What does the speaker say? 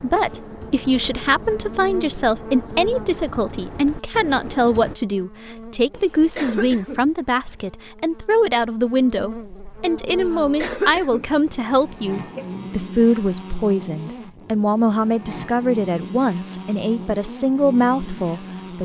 But if you should happen to find yourself in any difficulty and cannot tell what to do, take the goose's wing from the basket and throw it out of the window. And in a moment, I will come to help you. The food was poisoned, and while Mohammed discovered it at once and ate but a single mouthful,